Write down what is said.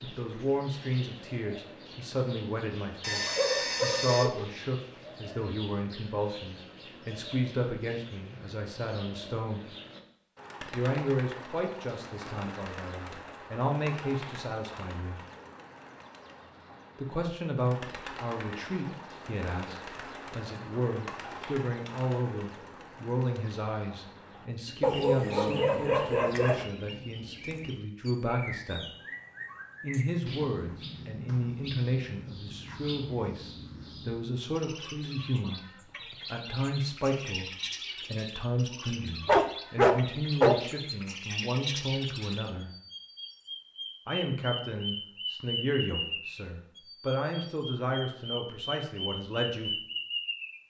Those warm streams of tears he suddenly wetted my face. He sobbed or shook as though he were in convulsions, and squeezed up against me as I sat on the stone. "Your anger is quite just this time, Carlyle, and I'll make haste to satisfy you." The question about our retreat, he had asked, as it were, quivering all over, rolling his eyes, and skipping up so close to Alyosha that he instinctively drew back a step. In his words, and in the intonation of his shrill voice, there was a sort of crazy humour, at times spiteful, and at times cringing, and continually shifting from one tone to another. "I am Captain Snegiryov, sir, but I am still desirous to know precisely what has led you."